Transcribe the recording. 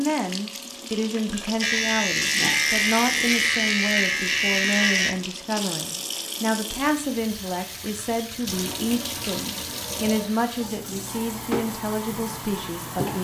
Then, it is in potentiality, but not in the same way as before learning and discovering. Now the passive intellect is said to be each thing, inasmuch as it receives the intelligible species of